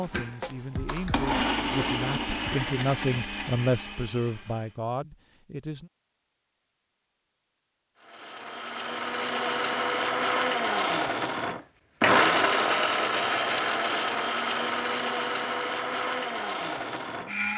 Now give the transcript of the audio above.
things, even the angels, would lapse into nothing unless preserved by God. It is